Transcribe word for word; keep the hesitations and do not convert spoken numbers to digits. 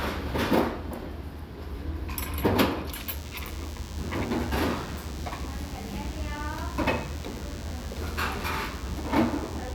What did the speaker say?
(no speech)